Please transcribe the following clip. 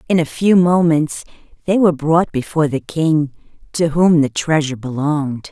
In a few moments, they were brought before the king, to whom the treasure belonged.